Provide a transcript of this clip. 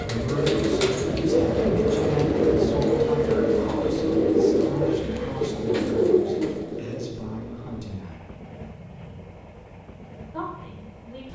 Right. This can get you back into solo hunter policies, unleashed hostile foes, and surviving hunting night.